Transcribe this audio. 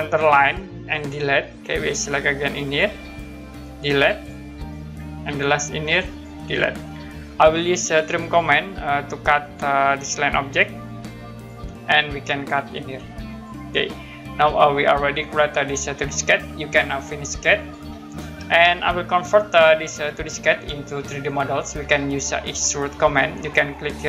center line and delete. Okay, we select again in here, delete, and the last in here, delete. I will use trim command to cut this line object, and we can cut in here. Okay, now we already created this 3D sketch. You can finish sketch, and I will convert this 2D sketch into 3D models. We can use extrude command. You can click here